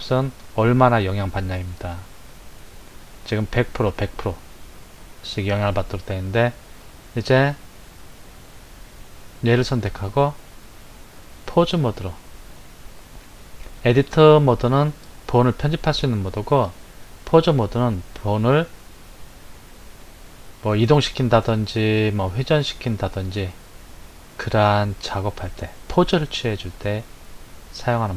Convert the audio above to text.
우선 얼마나 영향받냐입니다. 지금 100%씩 영향을 받도록 되는데, 이제 얘를 선택하고 포즈 모드로, 에디터 모드는 본을 편집할 수 있는 모드고, 포즈 모드는 본을 뭐 이동시킨다든지 뭐 회전시킨다든지 그러한 작업할 때, 포즈를 취해줄 때 사용하는